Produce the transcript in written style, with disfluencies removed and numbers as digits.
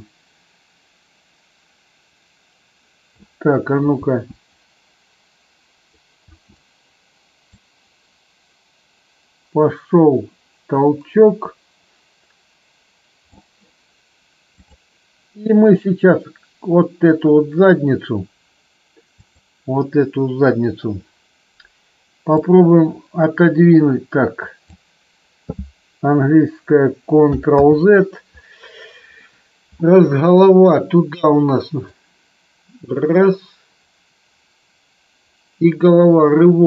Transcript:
Так, а ну-ка. Пошел толчок. И мы сейчас вот эту вот задницу попробуем отодвинуть так. Английская Ctrl-Z. Раз голова туда у нас. Раз. И голова рывок.